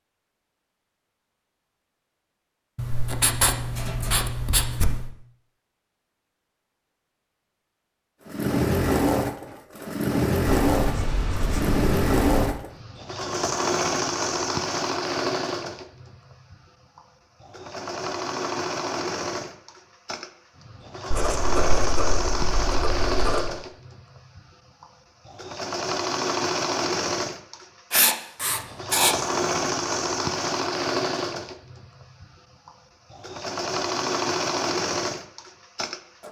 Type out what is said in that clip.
(no speech)